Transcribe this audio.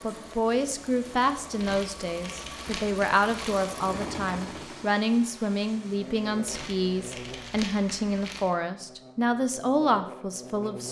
But boys grew fast in those days, for they were out of doors all the time, running, swimming, leaping on skis, and hunting in the forest. Now this Olaf was full of